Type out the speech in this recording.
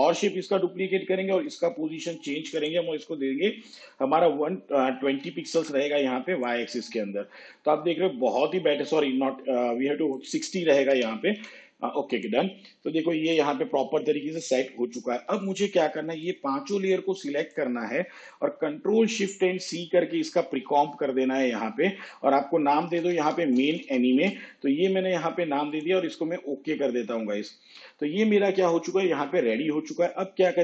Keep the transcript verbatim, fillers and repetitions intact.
और शिप इसका डुप्लीकेट करेंगे और इसका पोजीशन चेंज करेंगे, हम इसको देंगे हमारा वन ट्वेंटी पिक्सल्स रहेगा यहाँ पे वाई एक्सिस के अंदर। तो आप देख रहे हो बहुत ही better, sorry not we have to sixty रहेगा यहाँ पे। Okay done. तो देखो ये यहाँ पे प्रॉपर तरीके से सेट हो चुका है। अब मुझे क्या करना है, ये पांचों लेयर को सिलेक्ट करना है और कंट्रोल शिफ्ट एंड सी करके इसका प्रीकॉम्प कर देना है यहाँ पे, और आपको नाम दे दो यहाँ पे मेन एनीमे। तो ये मैंने यहाँ पे नाम दे दिया और इसको मैं ओके कर देता हूँ गाइस। तो ये मेरा क्या हो चुका है, यहाँ पे रेडी हो चुका है। अब क्या